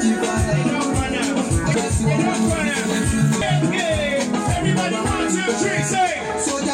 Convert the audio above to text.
(no speech)